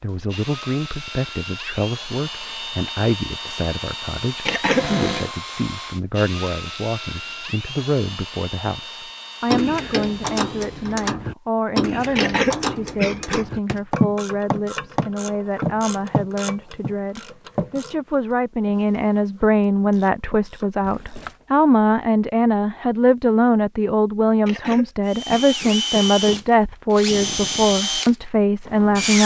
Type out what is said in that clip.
There was a little green perspective of trellis work and ivy at the side of our cottage, through which I could see, from the garden where I was walking, into the road before the house. "I am not going to answer it tonight, or any other night," she said, twisting her full red lips in a way that Alma had learned to dread. Mischief was ripening in Anna's brain when that twist was out. Alma and Anna had lived alone at the old Williams homestead ever since their mother's death 4 years before. Bronzed face and laughing